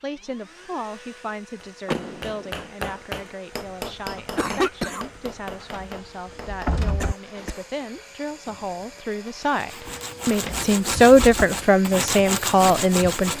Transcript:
Late in the fall, he finds a deserted building, and after a great deal of shy inspection, to satisfy himself that no one is within, drills a hole through the side. Made it seem so different from the same call in the open